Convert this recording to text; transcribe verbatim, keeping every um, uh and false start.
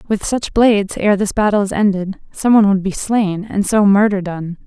With such blades, ere this battle is ended, someone would be slain, and so murder done.